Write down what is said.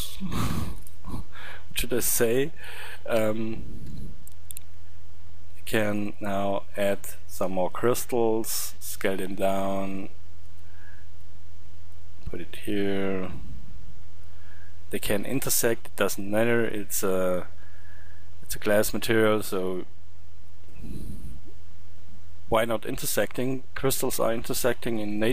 what should I say? Can now add some more crystals, scale them down, put it here. They can intersect, it doesn't matter, it's a glass material, so why not intersecting? Crystals are intersecting in nature.